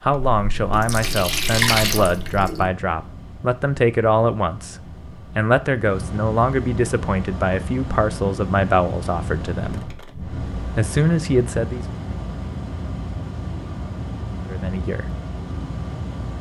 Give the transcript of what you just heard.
How long shall I myself spend my blood drop by drop? Let them take it all at once, and let their ghosts no longer be disappointed by a few parcels of my bowels offered to them. As soon as he had said these, than a year.